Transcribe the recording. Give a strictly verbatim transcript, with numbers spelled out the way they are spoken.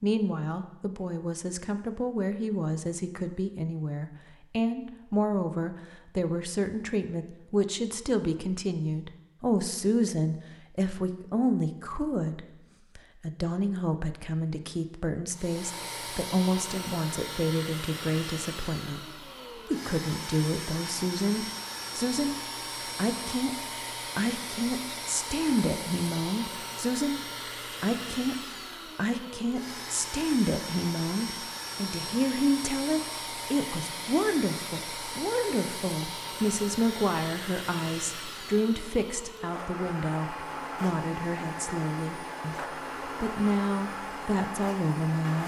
Meanwhile, the boy was as comfortable where he was as he could be anywhere, and, moreover, there were certain treatments which should still be continued. Oh, Susan, if we only could! A dawning hope had come into Keith Burton's face, but almost at once it faded into gray disappointment. We couldn't do it, though, Susan. Susan, I can't, I can't stand it, he moaned. Susan, I can't, I can't stand it, he moaned. And to hear him tell it, it was wonderful, wonderful. Missus McGuire, her eyes dreamed fixed out the window, nodded her head slowly. But now, that's all over now.